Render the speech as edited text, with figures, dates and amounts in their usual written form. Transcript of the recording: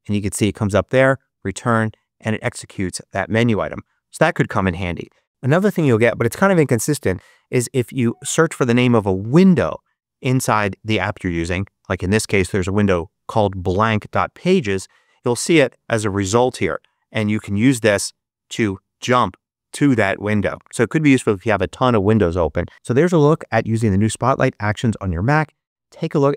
and you can see it comes up there, return, and it executes that menu item. So that could come in handy. Another thing you'll get, but it's kind of inconsistent, is if you search for the name of a window inside the app you're using, like in this case, there's a window called blank.pages, you'll see it as a result here. And you can use this to jump to that window. So it could be useful if you have a ton of windows open. So there's a look at using the new Spotlight actions on your Mac. Take a look